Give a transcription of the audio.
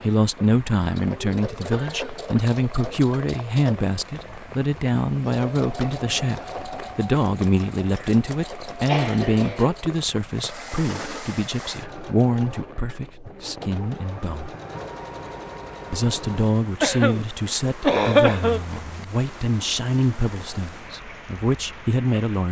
He lost no time in returning to the village, and having procured a hand basket, let it down by a rope into the shaft. The dog immediately leapt into it, and on being brought to the surface proved to be Gypsy, worn to perfect skin and bone. Possessed a dog which seemed to set a value on white and shining pebble stones, of which he had made a large